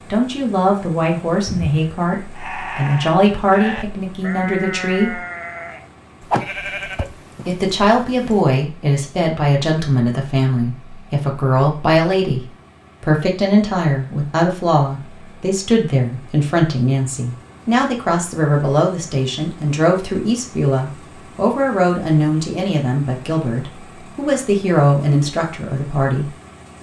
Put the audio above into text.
Don't you love the white horse and the hay cart, and the jolly party picnicking under the tree? If the child be a boy, it is fed by a gentleman of the family. If a girl, by a lady. Perfect and entire, without a flaw, they stood there, confronting Nancy. Now they crossed the river below the station and drove through East Beulah, over a road unknown to any of them but Gilbert, who was the hero and instructor of the party.